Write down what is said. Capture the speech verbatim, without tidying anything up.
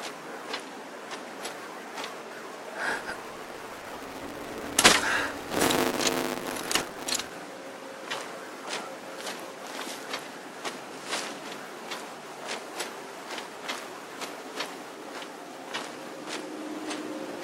(no speech)